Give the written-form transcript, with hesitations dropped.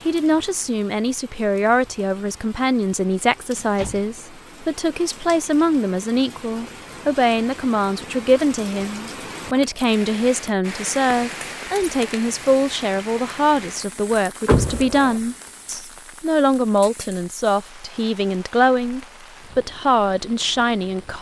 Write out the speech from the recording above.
He did not assume any superiority over his companions in these exercises, but took his place among them as an equal, obeying the commands which were given to him when it came to his turn to serve, and taking his full share of all the hardest of the work which was to be done. No longer molten and soft, heaving and glowing, but hard and shiny and